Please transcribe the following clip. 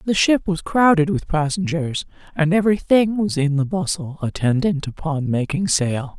The ship was crowded with passengers, and everything was in the bustle attendant upon making sail.